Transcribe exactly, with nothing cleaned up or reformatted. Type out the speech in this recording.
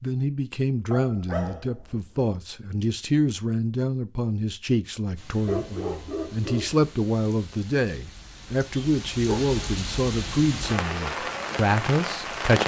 Then he became drowned in the depth of thoughts, and his tears ran down upon his cheeks like torrent rain. And he slept a while of the day, after which he awoke and sought a food somewhere. Grackles, touching